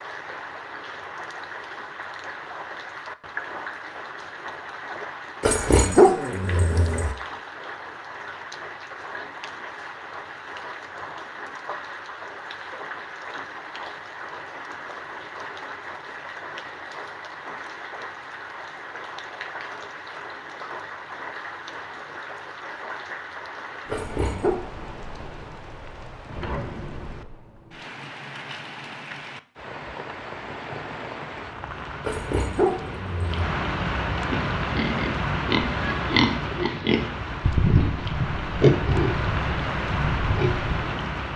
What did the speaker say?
(no speech)